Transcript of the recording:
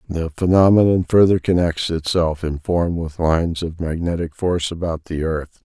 The phenomenon further connects itself in form with lines of magnetic force about the Earth.